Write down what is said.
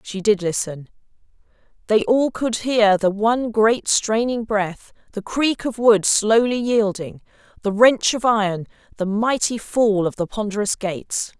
She did listen. They all could hear the one great straining breath, the creak of wood slowly yielding, the wrench of iron, the mighty fall of the ponderous gates.